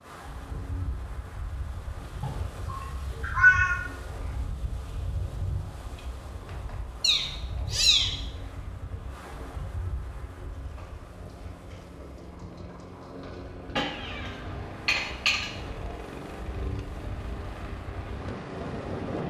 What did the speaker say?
(no speech)